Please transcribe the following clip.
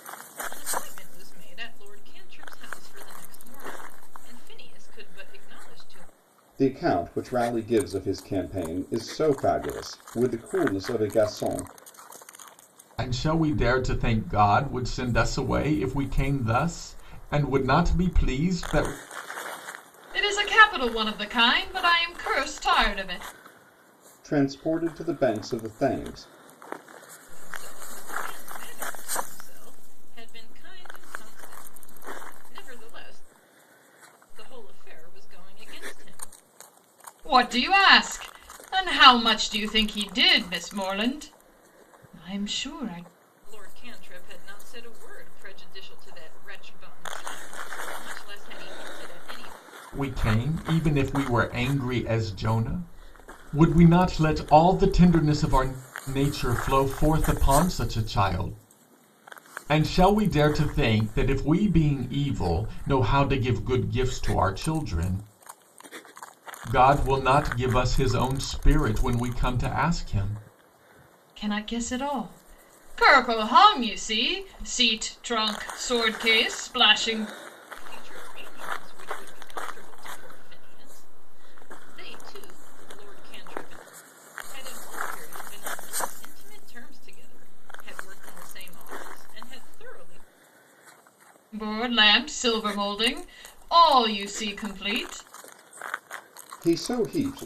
An appointment was made at Lord Cantrip's house for the next morning, and Phineas could but acknowledge to him. The account which Raleigh gives of his campaign is so fabulous, with the coolness of a Gascon. And shall we dare to think God would send us away if we came thus, and would not be pleased that... It is a capital one of the kind, but I am cursed tired of it. Transported to the banks of the Thames. Had been kind and constant. Nevertheless, the whole affair was going against him. What do you ask? And how much do you think he did, Miss Morland? I am sure Lord Cantrip had not said a word prejudicial to that wretch Bones, much less had he hinted at any. We came, even if we were angry as Jonah. Would we not let all the tenderness of our nature flow forth upon such a child? And shall we dare to think that if we, being evil, know how to give good gifts to our children, God will not give us his own Spirit when we come to ask him? Cannot guess at all. Kirkle hung, you see. Seat, trunk, sword case, splashing. Future arrangements which would be comfortable to poor Phineas. They, too, Lord Cantrip had in one period been on most intimate terms together, had worked in the same office, and had thoroughly... Board, lamp, silver moulding, all you see complete. He so heaped